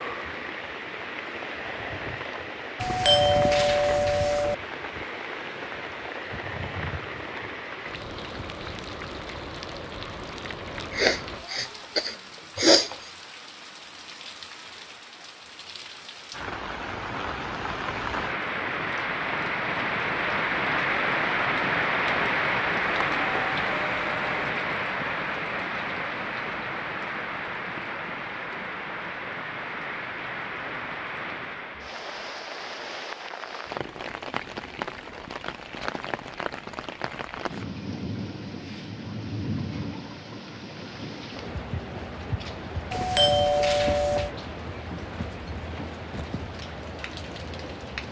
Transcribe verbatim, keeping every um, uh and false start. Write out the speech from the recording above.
(no speech)